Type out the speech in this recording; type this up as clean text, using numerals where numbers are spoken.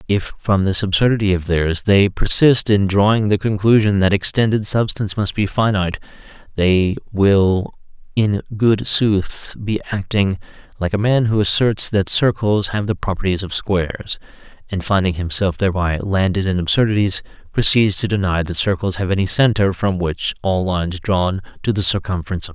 If, from this absurdity of theirs, they persist in drawing the conclusion that extended substance must be finite, they will, in good sooth, be acting like a man who asserts that circles have the properties of squares, and finding himself thereby landed in absurdities, proceeds to deny that circles have any center from which all lines drawn to the circumference of